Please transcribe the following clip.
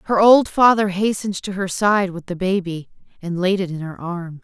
Her old father hastened to her side with the baby and laid it in her arm.